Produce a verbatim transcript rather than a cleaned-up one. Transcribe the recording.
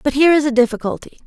But here is a difficulty.